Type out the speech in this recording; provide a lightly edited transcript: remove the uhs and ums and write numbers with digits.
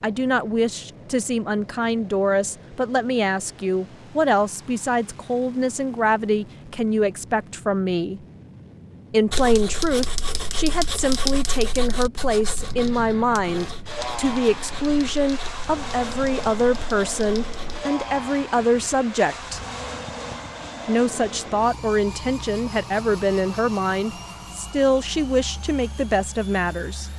I do not wish to seem unkind, Doris, but let me ask you, what else besides coldness and gravity can you expect from me? In plain truth, she had simply taken her place in my mind to the exclusion of every other person and every other subject. No such thought or intention had ever been in her mind. Still, she wished to make the best of matters.